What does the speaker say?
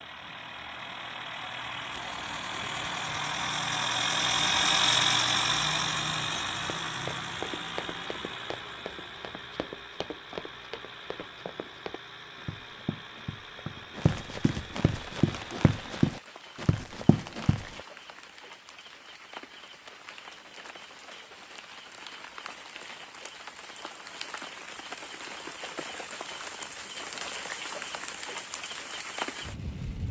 (no speech)